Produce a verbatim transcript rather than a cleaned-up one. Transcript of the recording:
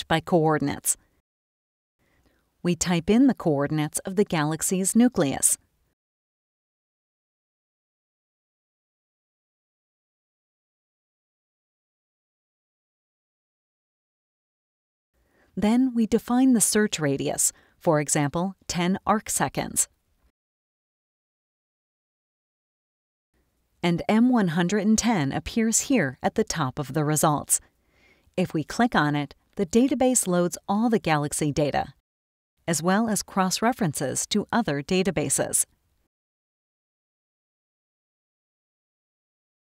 marked by coordinates. We type in the coordinates of the galaxy's nucleus. Then we define the search radius, for example, ten arcseconds. And M one hundred ten appears here at the top of the results. If we click on it, the database loads all the galaxy data, as well as cross-references to other databases.